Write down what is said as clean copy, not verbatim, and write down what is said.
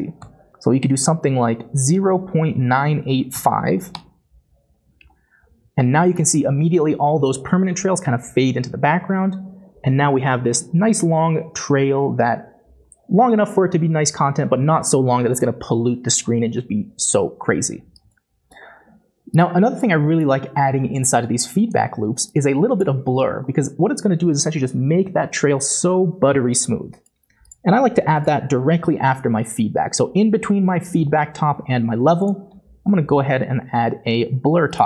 So we could do something like 0.985. And now you can see immediately all those permanent trails kind of fade into the background. And now we have this nice long trail that long enough for it to be nice content, but not so long that it's going to pollute the screen and just be so crazy. Now, another thing I really like adding inside of these feedback loops is a little bit of blur, because what it's going to do is essentially just make that trail so buttery smooth. And I like to add that directly after my feedback. So in between my feedback top and my level, I'm going to go ahead and add a blur top.